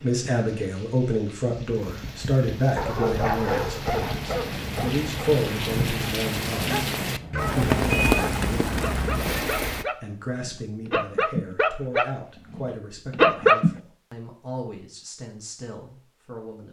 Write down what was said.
Miss Abigail, opening the front door, started back at one of her words. She reached forward one of his long arms, and grasping me by the hair, tore out quite a respectable handful. I'm always stand still for a woman